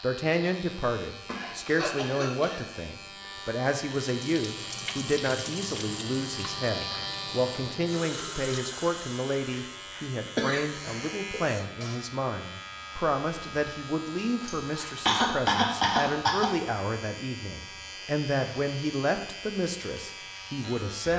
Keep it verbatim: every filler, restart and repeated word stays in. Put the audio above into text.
D'Artagnan departed, scarcely knowing what to think, but as he was a youth, he did not easily lose his head. While continuing to pay his court to Milady, he had framed a little plan in his mind, promised that he would leave her mistress's presence at an early hour that evening, and that when he left the mistress he would ascend